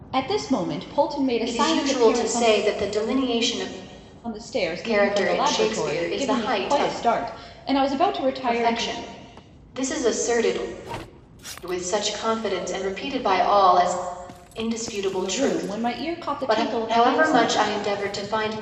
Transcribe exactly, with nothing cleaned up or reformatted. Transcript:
At this moment, Polton made a it silent appearance. It is usual to say that the delineation of on the stairs character in Shakespeare is the height quite of a start, and I was about to retire. Perfection. This is asserted with such confidence and repeated by all as indisputable truth. When my ear caught the but however much I endeavored to find